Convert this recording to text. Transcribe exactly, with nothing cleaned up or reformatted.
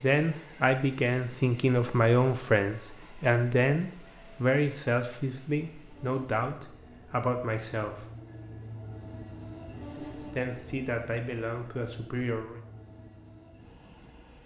Then I began thinking of my own friends, and then, very selfishly, no doubt, about myself. Then see that I belong to a superior